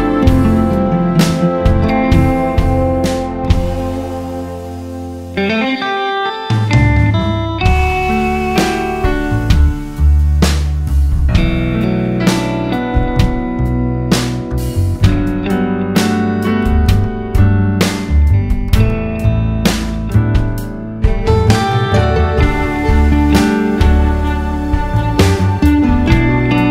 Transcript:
(no speech)